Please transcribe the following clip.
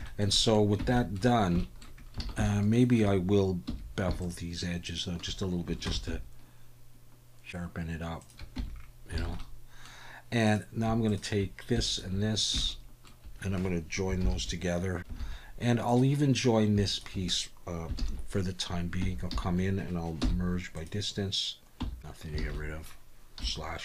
And so with that done, maybe I will bevel these edges just a little bit, just to sharpen it up, you know. And now I'm going to take this and this, and I'm going to join those together. And I'll even join this piece for the time being. I'll come in and I'll merge by distance. Nothing to get rid of. Slash.